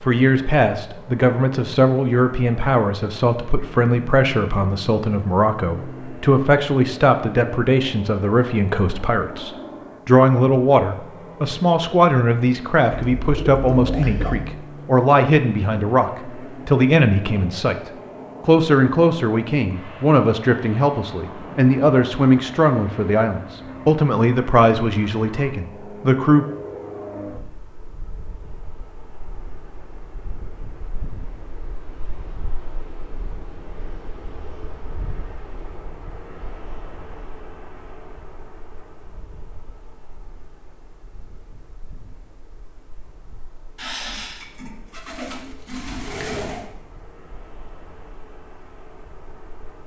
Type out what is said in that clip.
For years past, the governments of several European powers have sought to put friendly pressure upon the Sultan of Morocco to effectually stop the depredations of the Riffian coast pirates. Drawing little water, a small squadron of these craft could be pushed up almost any creek, or lie hidden behind a rock, till the enemy came in sight. Closer and closer we came, one of us drifting helplessly, and the other swimming strongly for the islands. Ultimately, the prize was usually taken. The crew